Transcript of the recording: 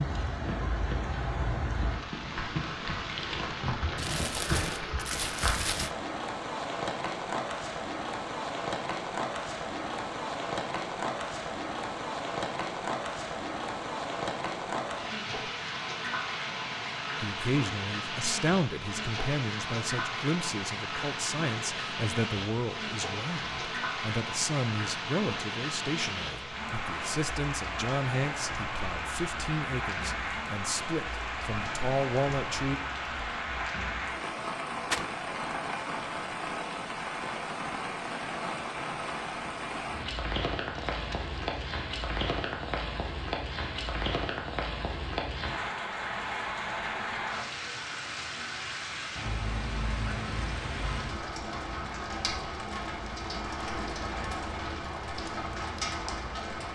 Occasionally astounded his companions by such glimpses of occult science as that the world is round, and that the sun is relatively stationary. With the assistance of John Hanks, he plowed 15 acres and split from the tall walnut tree.